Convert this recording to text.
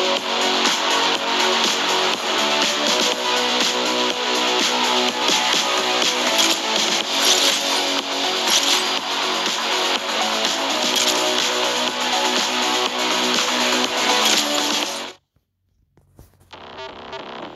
(no speech)